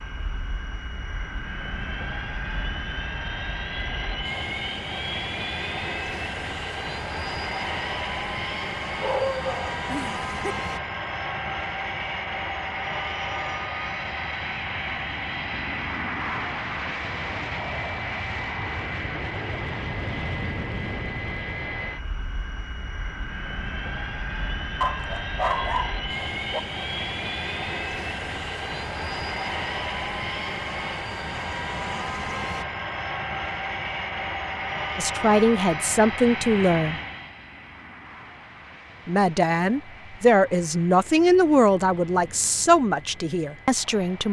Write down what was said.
Striding had something to learn. Madame, there is nothing in the world I would like so much to hear. Gesturing to